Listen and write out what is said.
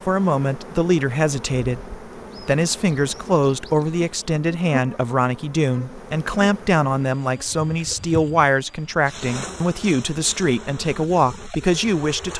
For a moment, the leader hesitated. Then his fingers closed over the extended hand of Ronicky Doon and clamped down on them like so many steel wires contracting. "With you to the street and take a walk because you wish to